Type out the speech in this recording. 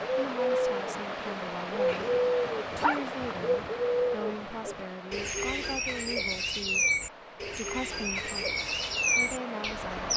In the modest house in the Camberwell Road, 2 years later, growing prosperity brought about the removal to Quest Green Park, where they now reside